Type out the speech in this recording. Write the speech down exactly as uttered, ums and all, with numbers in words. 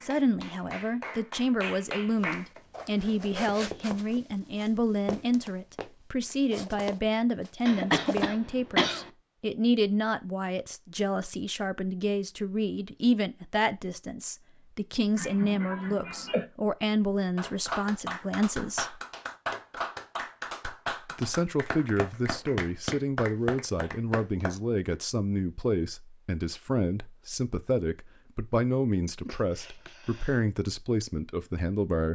Suddenly, however, the chamber was illumined, and he beheld Henry and Anne Boleyn enter it, preceded by a band of attendants bearing tapers. It needed not Wyat's jealousy-sharpened gaze to read, even at that distance, the king's enamoured looks, or Anne Boleyn's responsive glances. The central figure of this story, sitting by the roadside and rubbing his leg at some new place, and his friend, sympathetic, but by no means depressed, repairing the displacement of the handlebar.